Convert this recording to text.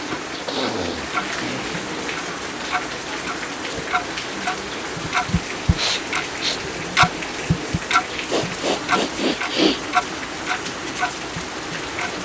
(no speech)